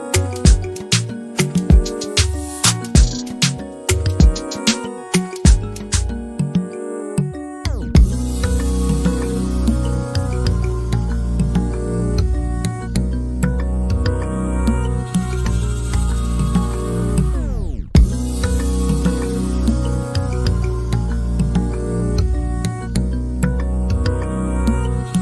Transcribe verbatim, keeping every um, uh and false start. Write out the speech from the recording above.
(no speech)